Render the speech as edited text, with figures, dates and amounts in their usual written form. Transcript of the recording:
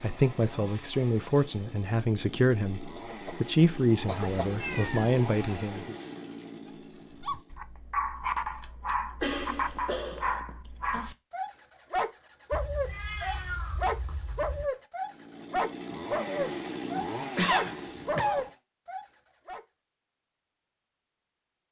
I think myself extremely fortunate in having secured him. The chief reason, however, of my inviting him.